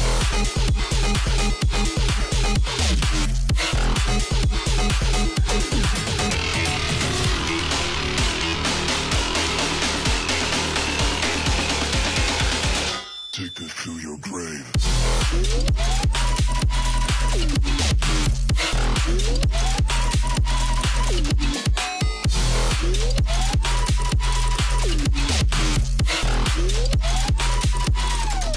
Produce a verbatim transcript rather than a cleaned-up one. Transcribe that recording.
Take us to your grave.